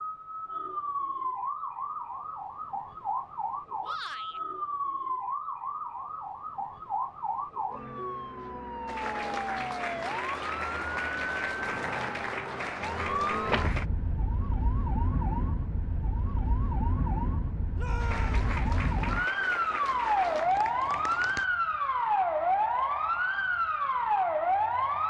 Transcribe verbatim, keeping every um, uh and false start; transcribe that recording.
(no speech)